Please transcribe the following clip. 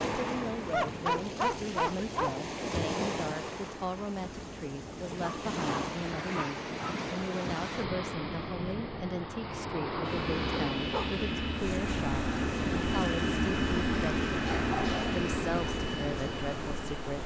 Sitting low road running through Redmond's Hill, vague and dark, the tall romantic trees was left behind in another month, and we were now traversing the homely and antique street of the big town, with its queer shops and solid steep roof residents, themselves declare their dreadful secret